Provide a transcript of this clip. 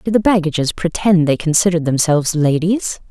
Did the baggages pretend they considered themselves ladies?